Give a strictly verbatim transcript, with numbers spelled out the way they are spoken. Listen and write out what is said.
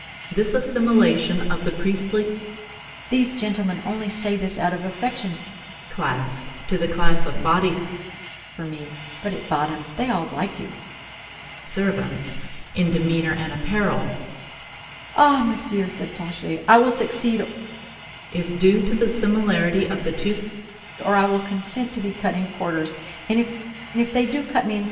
This assimilation of the priestly These gentlemen only say this out of affection class to the class of body for me, but at bottom they all like you. Servants, in demeanor and apparel. Ah, monsieur, said Planchet, I will succeed. Is due to the similarity of the two, or I will consent to be cut in quarters, and if, and if they do cut me in